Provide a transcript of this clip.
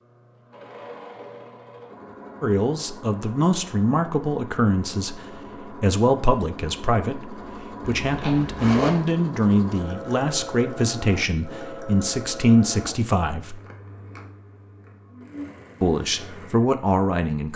memorials of the most remarkable occurrences, as well public as private, which happened in London during the last Great Visitation in 1665. Foolish, for what our writing and